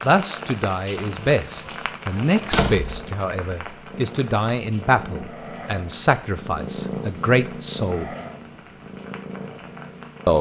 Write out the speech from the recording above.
Thus to die is best. The next best, however, is to die in battle and sacrifice a great soul.